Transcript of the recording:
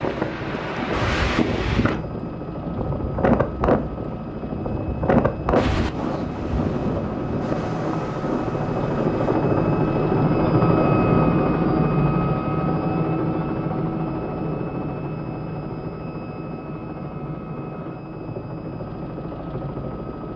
(no speech)